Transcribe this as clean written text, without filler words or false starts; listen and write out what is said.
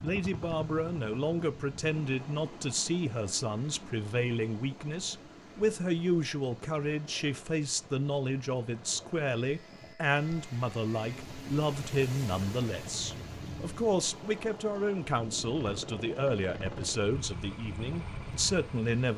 Lady Barbara no longer pretended not to see her son's prevailing weakness. With her usual courage, she faced the knowledge of it squarely, and, mother-like, loved him nonetheless. Of course, we kept our own counsel as to the earlier episodes of the evening, certainly never